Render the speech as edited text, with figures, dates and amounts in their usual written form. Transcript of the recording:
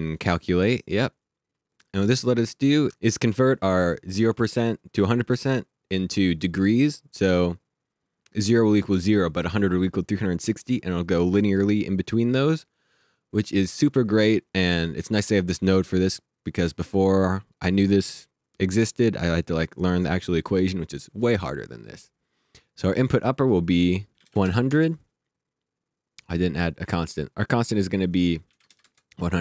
And calculate, yep. And what this let us do is convert our 0% to 100% into degrees. So 0 will equal 0, but 100 will equal 360, and it'll go linearly in between those, which is super great. And it's nice to have this node for this, because before I knew this existed, I had to learn the actual equation, which is way harder than this. So our input upper will be 100. I didn't add a constant. Our constant is going to be 100.